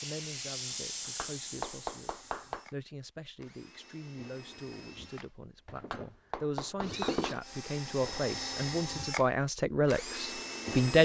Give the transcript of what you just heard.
The men examined it as closely as possible, noting especially the extremely low stool which stood upon its platform. There was a scientific chap who came to our place and wanted to buy Aztec relics, being dead